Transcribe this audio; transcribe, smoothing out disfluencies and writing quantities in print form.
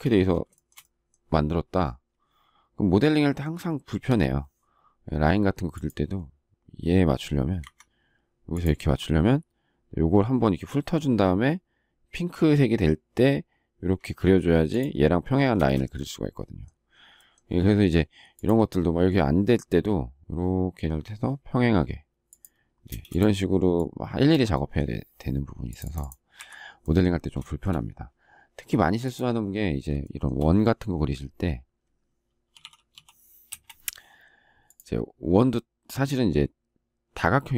이렇게 돼서 만들었다. 그럼 모델링 할 때 항상 불편해요. 라인 같은 거 그릴 때도 얘에 맞추려면, 여기서 이렇게 맞추려면 요걸 한번 이렇게 훑어준 다음에 핑크색이 될 때 이렇게 그려줘야지 얘랑 평행한 라인을 그릴 수가 있거든요. 그래서 이제 이런 것들도 막 여기 안 될 때도 이렇게 해서 평행하게 이런 식으로 일일이 작업해야 되는 부분이 있어서 모델링 할 때 좀 불편합니다. 특히 많이 실수하는 게 이제 이런 원 같은 거 그리실 때, 이제 원도 사실은 이제 다각형